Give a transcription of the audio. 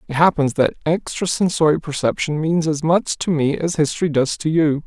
It happens that extrasensory perception means as much to me as history does to you.